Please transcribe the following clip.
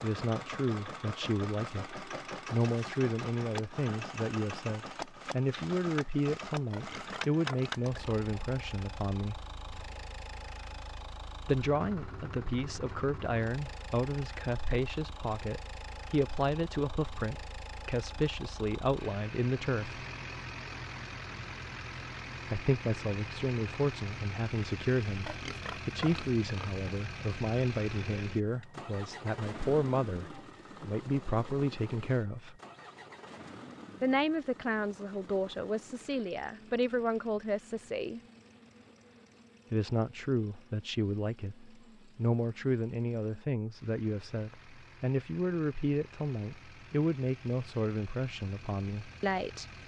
It is not true that she would like it, no more true than any other things that you have said. And if you were to repeat it some night, it would make no sort of impression upon me. Then drawing the piece of curved iron out of his capacious pocket, he applied it to a hoofprint, conspicuously outlined in the turf. I think myself extremely fortunate in having secured him. The chief reason, however, of my inviting him here was that my poor mother might be properly taken care of. The name of the clown's little daughter was Cecilia, but everyone called her Sissy. It is not true that she would like it, no more true than any other things that you have said. And if you were to repeat it till night, it would make no sort of impression upon me. Late.